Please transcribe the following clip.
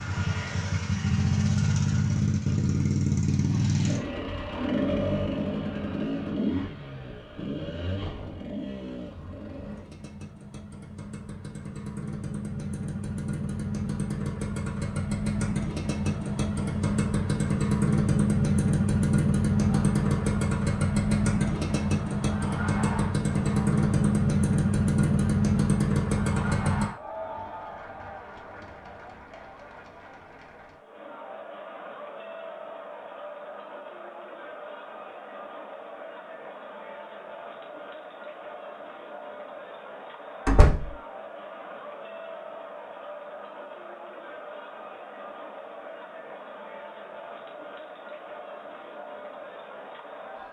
(no speech)